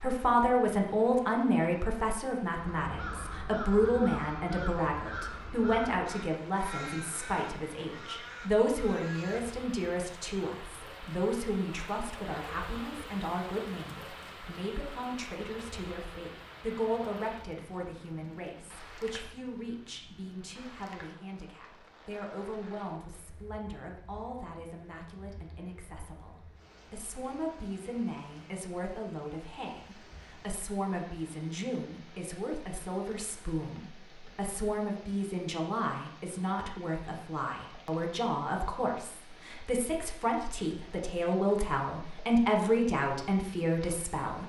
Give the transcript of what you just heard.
Her father was an old unmarried professor of mathematics, a brutal man and a braggart, who went out to give lessons in spite of his age. Those who are nearest and dearest to us, those whom we trust with our happiness and our good name, may become traitors to their faith, the goal erected for the human race, which few reach, being too heavily handicapped. They are overwhelmed with splendor of all that is immaculate and inaccessible. A swarm of bees in May is worth a load of hay. A swarm of bees in June is worth a silver spoon. A swarm of bees in July is not worth a fly. Lower jaw, of course. The 6 front teeth the tale will tell, and every doubt and fear dispel.